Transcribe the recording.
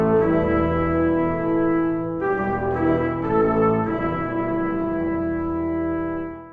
(no speech)